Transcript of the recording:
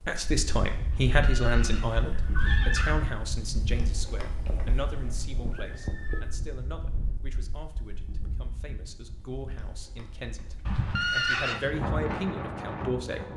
At this time, he had his lands in Ireland, a townhouse in St James's Square, another in Seymour Place, and still another, which was afterward to become famous as Gore House in Kensington. And he had a very high opinion of Count D'Orsay.